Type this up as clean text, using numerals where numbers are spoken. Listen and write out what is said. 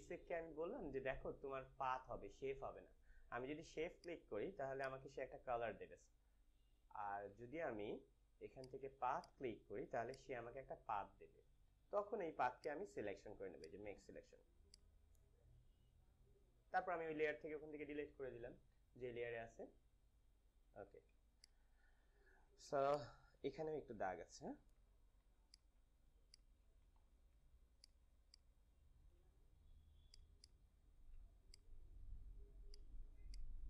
কে আমি বললাম যে দেখো তোমার পাথ হবে, শেপ হবে না। আমি যদি শেপ ক্লিক করি তাহলে আমাকে সে একটা কালার দেবে, আর যদি আমি এখান থেকে পাথ ক্লিক করি তাহলে সে আমাকে একটা পাথ দেবে। তখন এই পাথকে আমি সিলেকশন করে নেব, যে মেক সিলেকশন। তারপর আমি ওই লেয়ার থেকে ওখান থেকে ডিলিট করে দিলাম যে লেয়ারে আছে। ওকে, সো এখানেও একটু দাগ আছে।